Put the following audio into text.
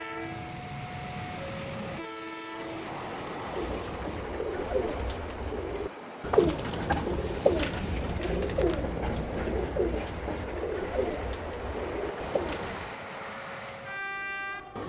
(no speech)